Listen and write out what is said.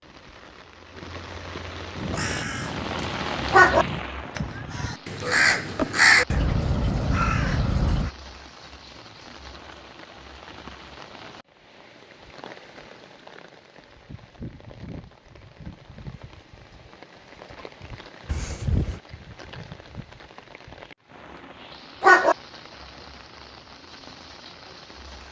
(no speech)